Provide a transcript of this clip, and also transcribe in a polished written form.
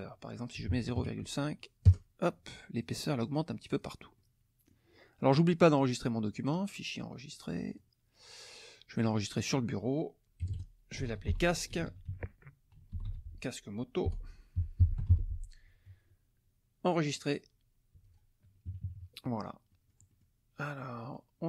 Alors, par exemple, si je mets 0,5, hop, l'épaisseur elle augmente un petit peu partout. Alors j'oublie pas d'enregistrer mon document, fichier enregistré. Je vais l'enregistrer sur le bureau. Je vais l'appeler casque. Casque moto. Enregistrer. Voilà. Alors,